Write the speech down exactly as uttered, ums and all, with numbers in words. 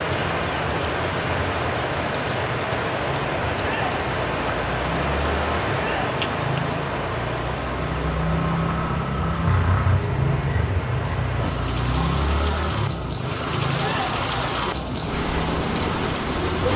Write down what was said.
(no speech)